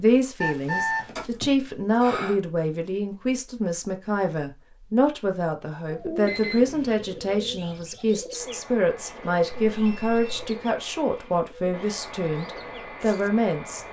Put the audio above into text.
these feelings the chief now led Waverley in quest of Miss Mac Ivor, not without the hope that the present agitation of his guest's spirits might give him courage to cut short what Fergus termed the romance.